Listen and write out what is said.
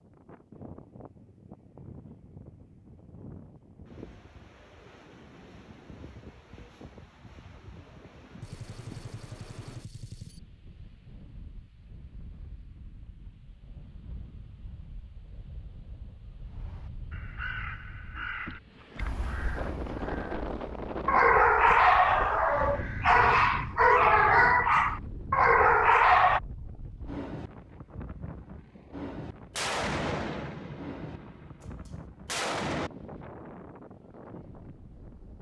(no speech)